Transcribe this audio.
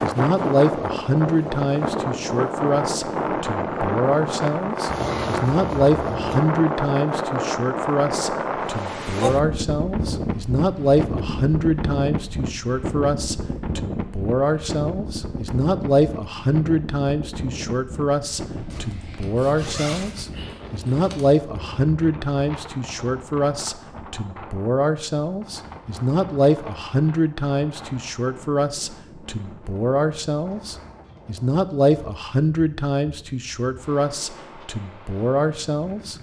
Is not life 100 times too short for us to bore ourselves? Is not life 100 times too short for us to bore ourselves? Is not life 100 times too short for us to bore ourselves? Is not life 100 times too short for us to bore ourselves? Is not life 100 times too short for us to bore ourselves? Is not life 100 times too short for us to bore ourselves? Is not life 100 times too short for us to bore ourselves?